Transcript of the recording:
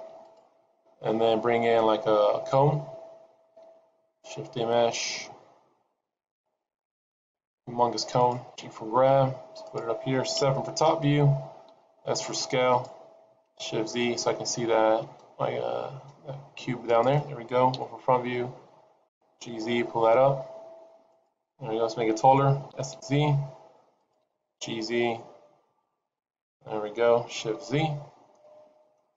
and then bring in like a cone, shift the mesh, humongous cone, G for grab, so put it up here, 7 for top view, S for scale, shift Z so I can see that that cube down there. There we go. 1 for front view, GZ, pull that up. There we go. Let's make it taller. SZ, GZ. There we go. Shift Z.